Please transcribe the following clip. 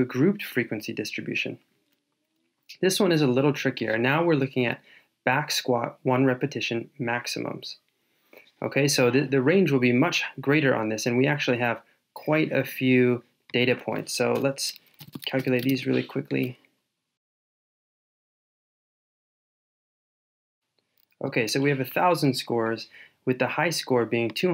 grouped frequency distribution. This one is a little trickier. Now we're looking at back squat 1 repetition maximums. Okay, so the range will be much greater on this, and we actually have quite a few data points. So let's calculate these really quickly. Okay, so we have 1,000 scores, with the high score being 200.